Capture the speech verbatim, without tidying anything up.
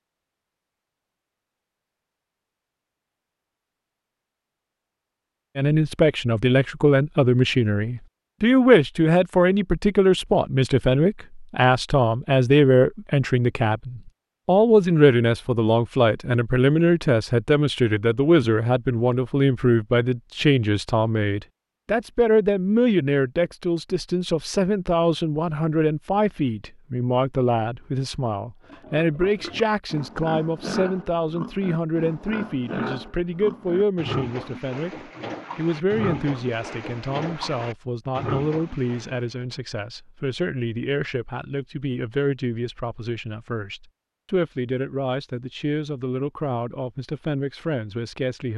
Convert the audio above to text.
and an inspection of the electrical and other machinery. "Do you wish to head for any particular spot, Mister Fenwick?" asked Tom as they were entering the cabin. All was in readiness for the long flight, and a preliminary test had demonstrated that the WHIZZER had been wonderfully improved by the changes Tom made. "That's better than Millionaire Dextel's distance of seven thousand one hundred five feet, remarked the lad with a smile. "And it breaks Jackson's climb of seven thousand three hundred three feet, which is pretty good for your machine, Mister Fenwick." He was very enthusiastic, and Tom himself was not a little pleased at his own success, for certainly the airship had looked to be a very dubious proposition at first. Swiftly did it rise that the cheers of the little crowd of Mister Fenwick's friends were scarcely